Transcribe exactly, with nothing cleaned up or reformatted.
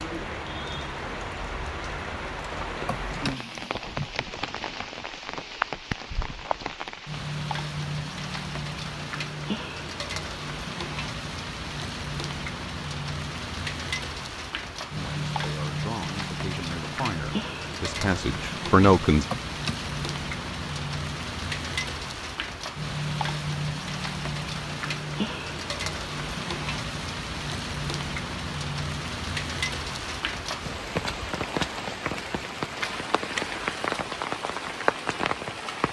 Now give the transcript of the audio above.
This passage for no con-